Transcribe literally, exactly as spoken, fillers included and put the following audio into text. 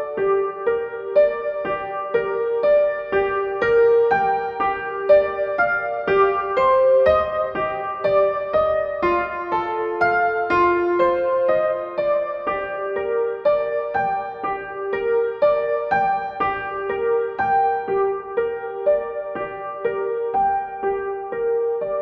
(no speech)